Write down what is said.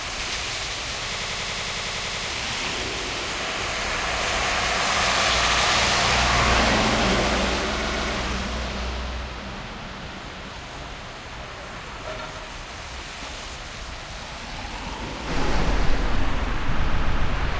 (no speech)